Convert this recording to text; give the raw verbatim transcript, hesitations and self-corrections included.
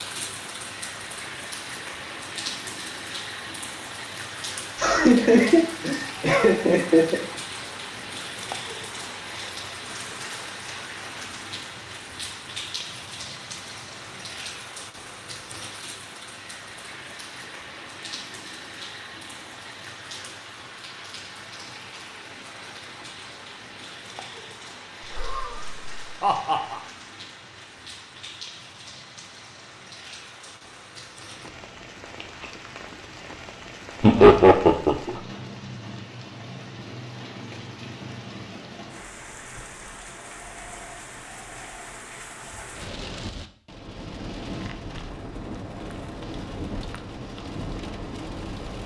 (no speech)